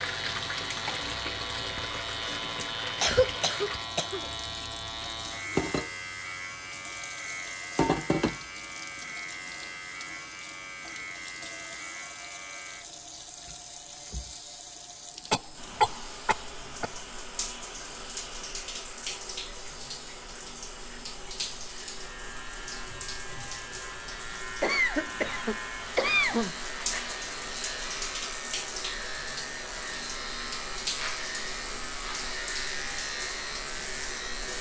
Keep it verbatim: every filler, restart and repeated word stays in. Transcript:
(no speech)